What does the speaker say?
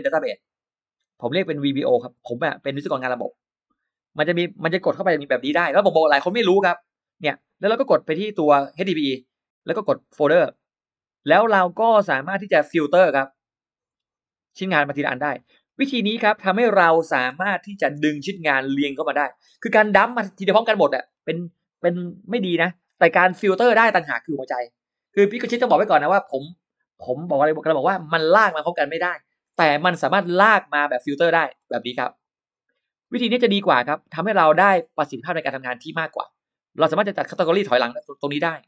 database ผมเรียกเป็น VBO ครับผมเป็นวิศวกรงานระบบมันจะกดเข้าไปแบบนี้ได้แล้วบอกหลายคนไม่รู้ครับเนี่ยแล้วเราก็กดไปที่ตัว HDPE แล้วก็กดโฟลเดอร์แล้วเราก็สามารถที่จะฟิลเตอร์ครับชิ้นงานมาทีละอันได้วิธีนี้ครับทำให้เราสามารถที่จะดึงชิ้นงานเรียงเข้ามาได้คือการดั้มมาทีเดียวพร้อมกันหมดเป็นไม่ดีนะแต่การฟิลเตอร์ได้ต่างหากคือหัวใจคือพี่กชิตต้องบอกไว้ก่อนนะว่าผมบอกอะไรกันบอกว่ามันลากมาพร้อมกันไม่ได้แต่มันสามารถลากมาแบบฟิลเตอร์ได้แบบนี้ครับวิธีนี้จะดีกว่าครับทำให้เราได้ประสิทธิภาพในการทำงานที่มากกว่าเราสามารถจะจัดแคตตาล็อกถอยหลังตรงนี้ได้